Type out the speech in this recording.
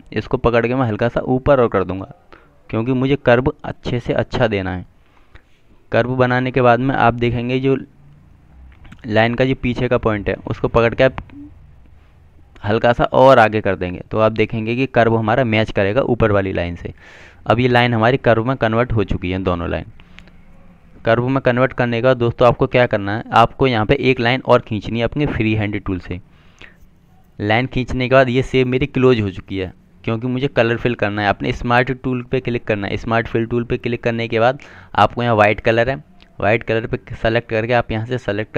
इसको पकड़ के मैं हल्का सा ऊपर और कर दूंगा, क्योंकि मुझे कर्व अच्छे से अच्छा देना है। कर्व बनाने के बाद में आप देखेंगे जो लाइन का जो पीछे का पॉइंट है उसको पकड़ के आप हल्का सा और आगे कर देंगे, तो आप देखेंगे कि कर्व हमारा मैच करेगा ऊपर वाली लाइन से। अब ये लाइन हमारी कर्व में कन्वर्ट हो चुकी है, दोनों लाइन कर्व में कन्वर्ट करने के बाद दोस्तों आपको क्या करना है, आपको यहाँ पे एक लाइन और खींचनी है अपने फ्री हैंड टूल से। लाइन खींचने के बाद ये शेप मेरी क्लोज हो चुकी है, क्योंकि मुझे कलर फिल करना है। आपने स्मार्ट टूल पे क्लिक करना है। स्मार्ट फिल टूल पे क्लिक करने के बाद आपको यहाँ वाइट कलर है, वाइट कलर पे सेलेक्ट करके आप यहाँ से सेलेक्ट